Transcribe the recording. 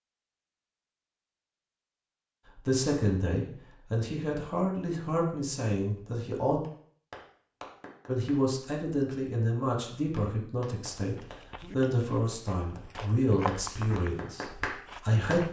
The second day, and he had hardly heard me saying that he ought, when he was evidently in a much deeper hypnotic state than the first time. Real experience. I had